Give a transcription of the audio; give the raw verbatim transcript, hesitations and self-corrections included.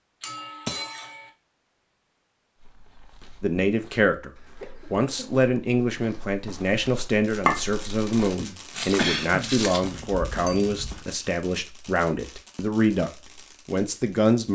The native character. Once let an Englishman plant his national standard on the surface of the moon, and it would not be long before a colony was established round it. The Redoubte, whence the guns